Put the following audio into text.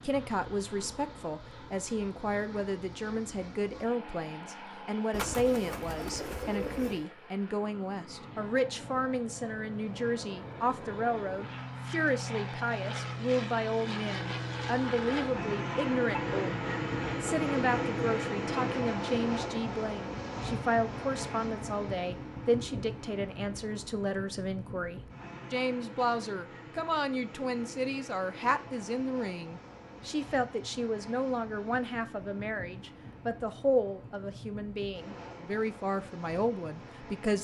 Kennicott was respectful as he inquired whether the Germans had good airplanes and what a salient was, and a cootie, and going west. A rich farming center in New Jersey, off the railroad, furiously pious, ruled by old men, unbelievably ignorant old men, sitting about the grocery talking of James G. Blaine. She filed correspondence all day, then she dictated answers to letters of inquiry. James Blauser, come on, you Twin Cities, our hat is in the ring. She felt that she was no longer one half of a marriage, but the whole of a human being. Very far from my old one, because